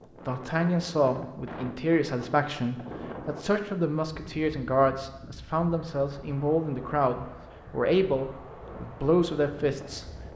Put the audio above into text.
D'Artagnan saw, with interior satisfaction, that such of the musketeers and guards as found themselves involved in the crowd were able, with blows of their fists,